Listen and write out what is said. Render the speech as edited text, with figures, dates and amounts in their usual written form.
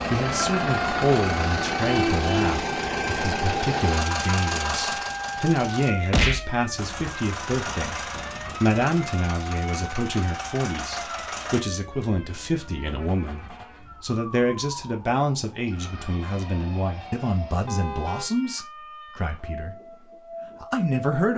It was certainly cold and tranquil now, which was particularly dangerous. Thénardier had just passed his 50th birthday. Madame Thénardier was approaching her 40s, which is equivalent to 50 in a woman, so that there existed a balance of age between husband and wife. "Live on buds and blossoms?" cried Peter. "I never heard